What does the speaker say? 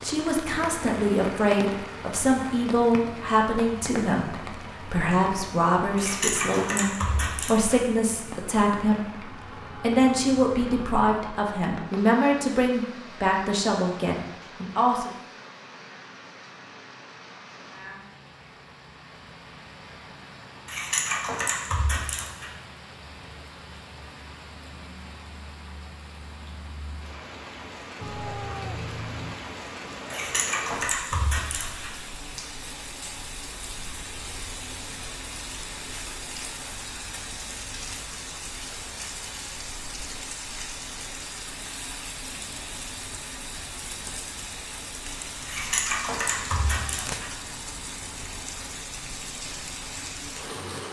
She was constantly afraid of some evil happening to him. Perhaps robbers would slay him, or sickness attack him, and then she would be deprived of him. Remember to bring back the shovel again, and also